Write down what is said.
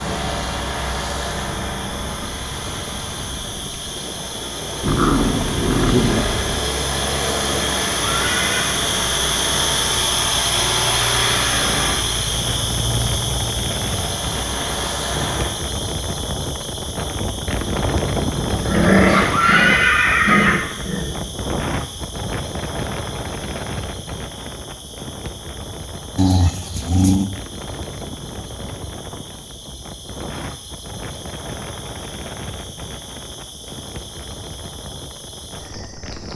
(no speech)